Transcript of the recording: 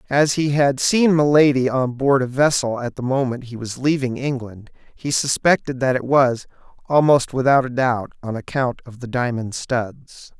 As he had seen Milady on board a vessel at the moment he was leaving England, he suspected that it was, almost without a doubt, on account of the diamond studs.